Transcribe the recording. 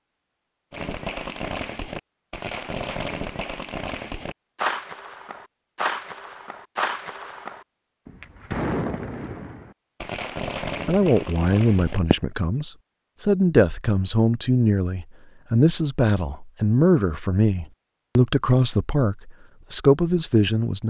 And I won't whine when my punishment comes. Sudden death comes home too nearly, and this is battle and murder for me. He looked across the park. The scope of his vision was